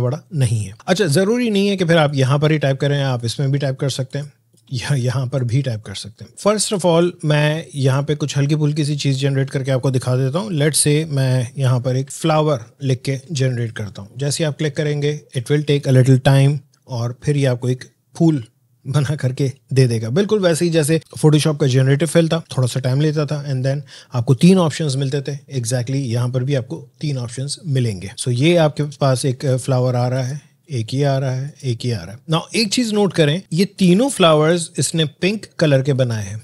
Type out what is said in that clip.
बड़ा नहीं है। अच्छा, ज़रूरी नहीं है कि फिर आप यहाँ पर ही टाइप करें, आप इसमें भी टाइप कर सकते हैं, यहाँ पर भी टाइप कर सकते हैं। फर्स्ट ऑफ ऑल मैं यहाँ पे कुछ हल्की फुल्की सी चीज़ जनरेट करके आपको दिखा देता हूँ। लेट्स से मैं यहाँ पर एक फ्लावर लिख के जनरेट करता हूँ। जैसे आप क्लिक करेंगे it will take a little time और फिर ये आपको एक फूल बना करके दे देगा, बिल्कुल वैसे ही जैसे फोटोशॉप का जनरेटिव फिल था, थोड़ा सा टाइम लेता था एंड देन आपको 3 ऑप्शंस मिलते थे। एग्जैक्टली यहाँ पर भी आपको 3 ऑप्शंस मिलेंगे। सो ये आपके पास एक फ्लावर आ रहा है, एक ये आ रहा है, एक ये आ रहा है। नाउ एक चीज नोट करें, ये तीनों फ्लावर्स इसने पिंक कलर के बनाए हैं।